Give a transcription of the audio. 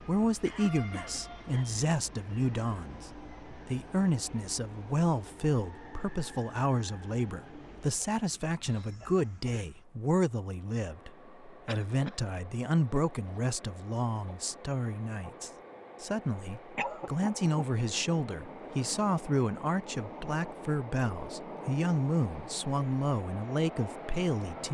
Where was the eagerness and zest of new dawns? The earnestness of well-filled, purposeful hours of labor? The satisfaction of a good day, worthily lived? At event-tide, the unbroken rest of long, starry nights. Suddenly, glancing over his shoulder, he saw through an arch of black fir boughs a young moon swung low in a lake of palely tinted